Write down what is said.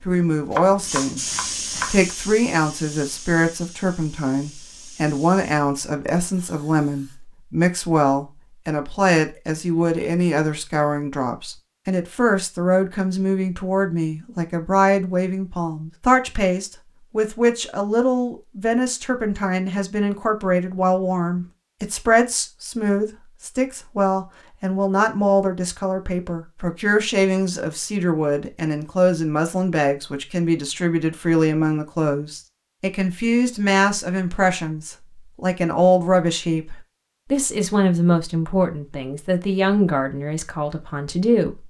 to remove oil stains. Take 3 ounces of spirits of turpentine and 1 ounce of essence of lemon. Mix well and apply it as you would any other scouring drops. And at first the road comes moving toward me like a bride waving palms. Starch paste, with which a little Venice turpentine has been incorporated while warm. It spreads smooth, sticks well, and will not mold or discolor paper. Procure shavings of cedar wood and enclose in muslin bags which can be distributed freely among the clothes. A confused mass of impressions, like an old rubbish heap. This is one of the most important things that the young gardener is called upon to do.